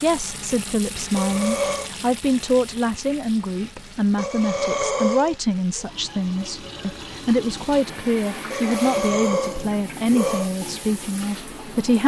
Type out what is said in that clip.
"Yes," said Philip, smiling. "I've been taught Latin and Greek and mathematics and writing and such things," and it was quite clear he would not be able to play at anything worth speaking of. But he